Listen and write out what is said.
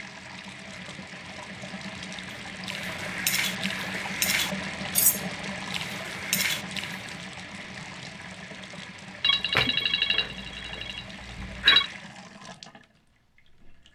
(no speech)